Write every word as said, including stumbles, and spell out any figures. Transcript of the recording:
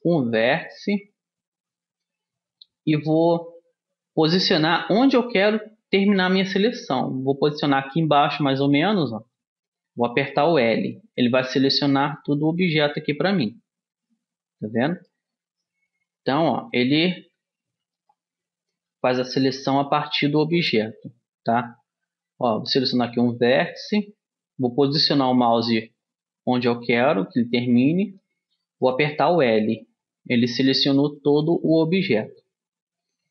um vértice e vou posicionar onde eu quero terminar minha seleção. Vou posicionar aqui embaixo mais ou menos, ó. Vou apertar o L. Ele vai selecionar todo o objeto aqui para mim. Tá vendo? Então, ó, ele faz a seleção a partir do objeto, tá? Ó, vou selecionar aqui um vértice, vou posicionar o mouse onde eu quero que ele termine, vou apertar o L. Ele selecionou todo o objeto.